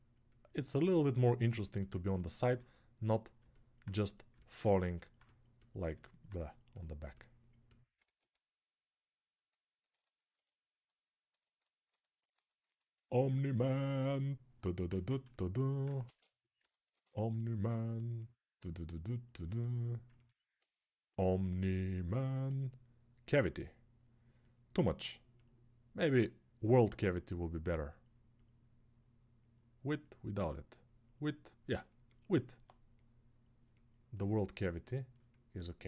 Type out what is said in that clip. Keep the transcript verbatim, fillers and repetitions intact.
It's a little bit more interesting to be on the side, not just falling like bleh on the back. Omni-Man, du-du-du-du-du-du. Omni-Man, du-du-du-du-du-du. Omni-Man. Cavity. Too much. Maybe world cavity will be better. With, without it. With, yeah, with. The world cavity is okay.